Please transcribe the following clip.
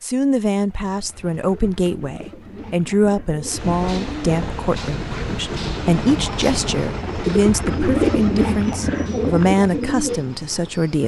Soon the van passed through an open gateway and drew up in a small, damp courtroom lounge, and each gesture evinced the perfect indifference of a man accustomed to such ordeals.